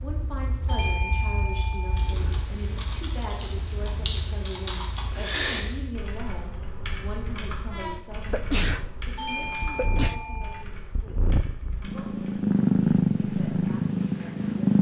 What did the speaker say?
One finds pleasure in childish enough things, and it is too bad to destroy such a pleasure when, by simply leaving it alone, one can hurt somebody's self-image. If you make choosing jealousy like this a chore, what would it mean to you if that after she got possessed